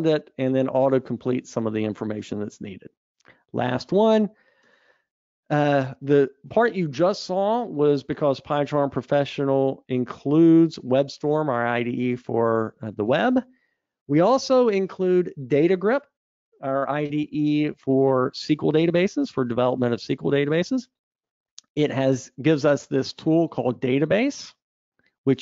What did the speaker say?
it, and then auto-complete some of the information that's needed. Last one. The part you just saw was because PyCharm Professional includes WebStorm, our IDE for the web. We also include DataGrip, our IDE for SQL databases, for development of SQL databases. It gives us this tool called Database,